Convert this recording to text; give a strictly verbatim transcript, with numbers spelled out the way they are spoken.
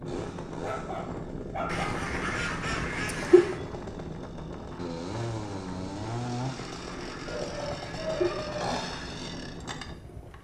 (no speech)